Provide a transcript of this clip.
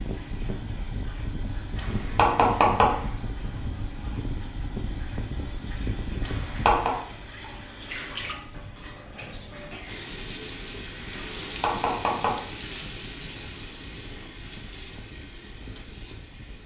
(no speech)